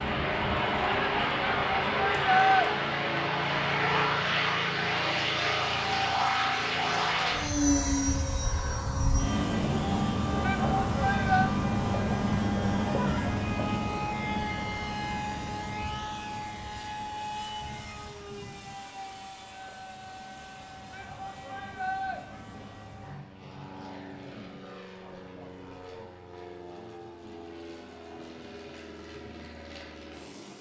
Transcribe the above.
(no speech)